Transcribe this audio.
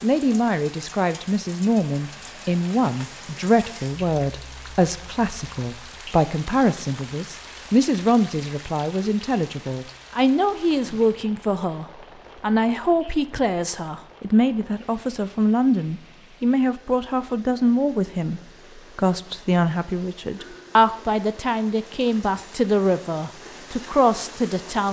Lady Myrie described Mrs. Norman in one dreadful word as classical. By comparison with this, Mrs. Romsey's reply was intelligible. "I know he is working for her, and I hope he clears her." "It may be that officer from London. He may have brought half a dozen more with him," gasped the unhappy Richard. "By the time they came back to the river to cross to the town